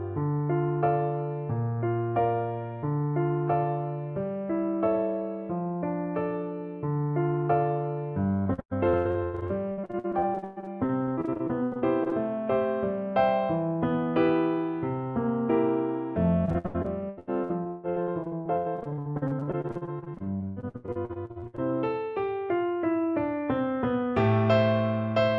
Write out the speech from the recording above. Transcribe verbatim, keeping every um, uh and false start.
(no speech)